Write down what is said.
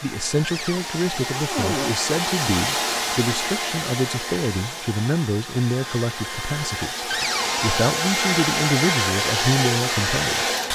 The essential characteristic of the folk is said to be the restriction of its authority to the members in their collective capacities, without reaching to the individuals of whom they are composed.